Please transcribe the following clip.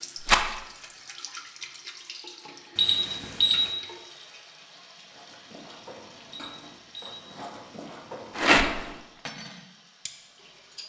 (no speech)